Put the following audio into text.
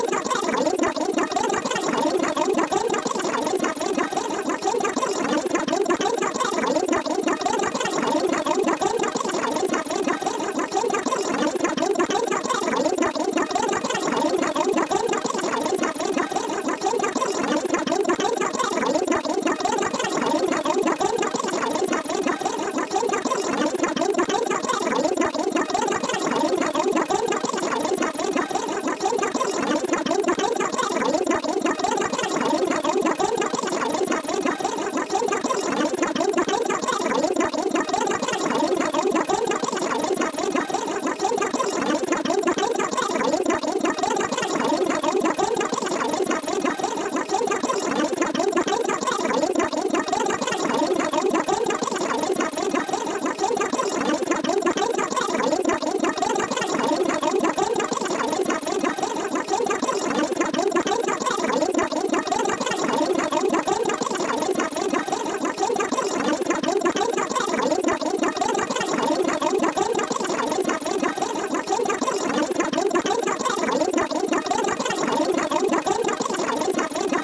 (no speech)